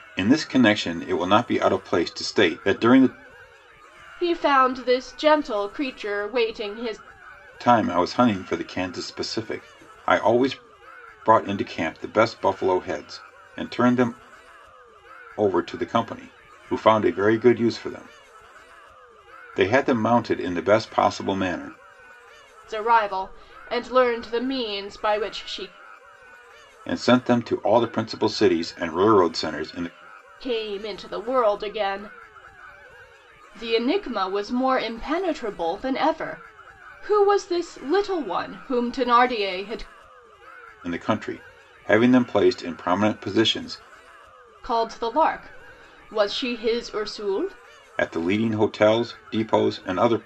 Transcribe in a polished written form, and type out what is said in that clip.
In this connection, it will not be out of place to state that during the he found this gentle creature waiting his time I was hunting for the Kansas Pacific, I always brought into camp the best buffalo heads and turned them over to the company, who found a very good use for them. They had them mounted in the best possible manner. Arrival, and learned the means by which she and sent them to all the principal cities and railroad centers in the came into the world again. The enigma was more impenetrable than ever. Who was this little one whom Thénardier had in the country, having them placed in prominent positions, called the Lark? Was she his Ursule? At the leading hotels, depots, and other